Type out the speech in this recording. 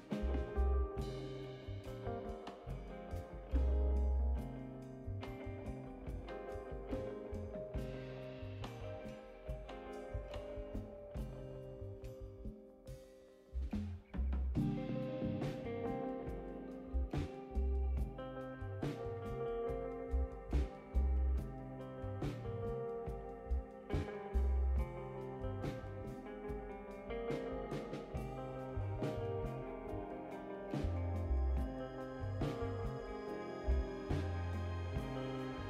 (no speech)